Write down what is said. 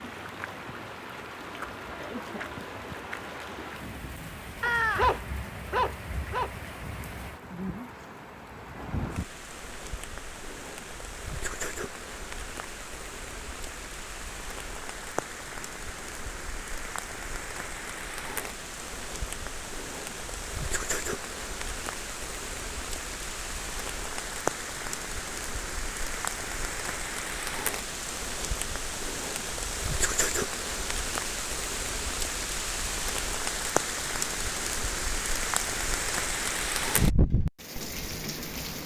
(no speech)